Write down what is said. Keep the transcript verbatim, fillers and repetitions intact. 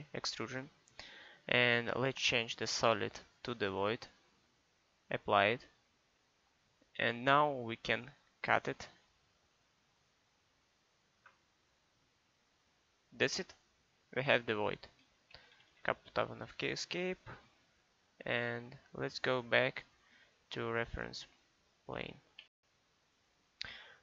extrusion, and let's change the solid to the void, apply it, and now we can cut it. That's it, we have the void. Couple tap on K escape, and let's go back to reference plane.